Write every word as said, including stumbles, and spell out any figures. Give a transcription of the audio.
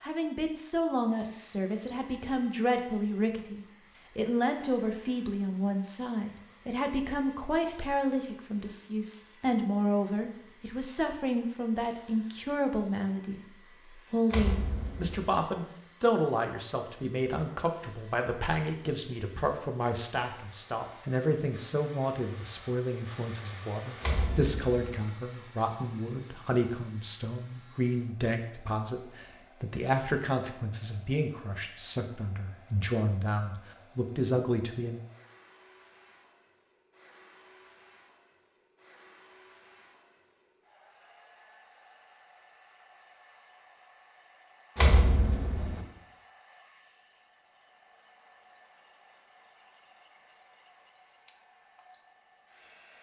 Having been so long out of service, it had become dreadfully rickety. It leant over feebly on one side. It had become quite paralytic from disuse, and moreover, it was suffering from that incurable malady, old age. Mister Boffin, don't allow yourself to be made uncomfortable by the pang it gives me to part from my stack and stock, and everything so vaunted with the spoiling influences of water. Discolored copper, rotten wood, honeycombed stone, green dank deposit, that the after consequences of being crushed, sucked under, and drawn down looked as ugly to the end.